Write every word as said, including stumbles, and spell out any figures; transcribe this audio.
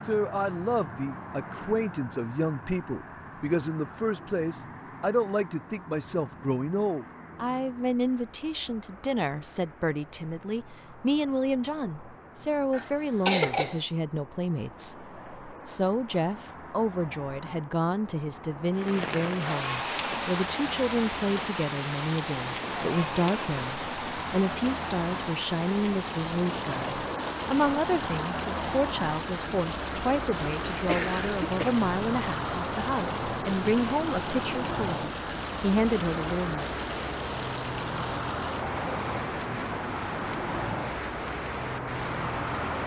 So I love the acquaintance of young people because, in the first place, I don't like to think myself growing old. "I've an invitation to dinner," said Bertie timidly. "Me and William John." Sarah was very lonely because she had no playmates. So Jeff, overjoyed, had gone to his divinity's very home, where the two children played together many a day. It was dark now, and a few stars were shining in the silvery sky. Among other things, this poor child was forced twice a day to draw water above a mile and a half off the house and bring home a pitcher full of it. He handed her the little note.